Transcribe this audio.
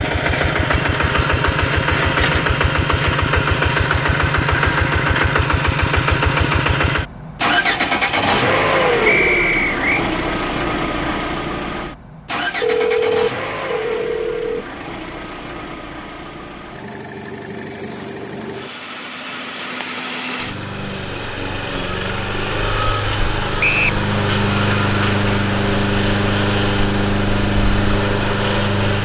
(no speech)